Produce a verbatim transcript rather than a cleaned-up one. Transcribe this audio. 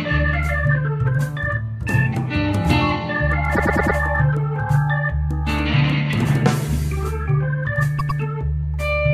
(no speech)